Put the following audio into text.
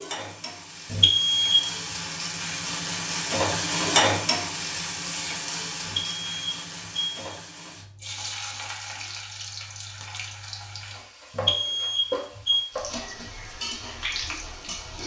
(no speech)